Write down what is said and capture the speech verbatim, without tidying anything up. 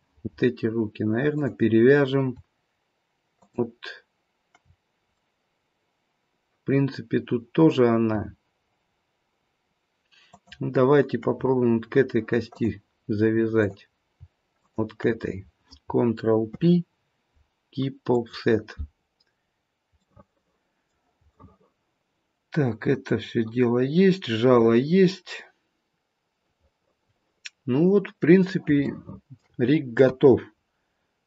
Вот эти руки, наверное, перевяжем. Вот, в принципе, тут тоже она. Ну, давайте попробуем вот к этой кости завязать. Вот к этой. контрол-P, Keep Offset. Так, это все дело есть, жало есть. Ну вот, в принципе, риг готов.